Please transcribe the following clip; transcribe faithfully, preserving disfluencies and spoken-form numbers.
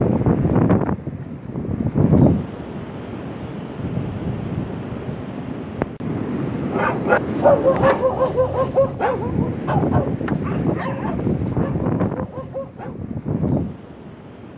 (no speech)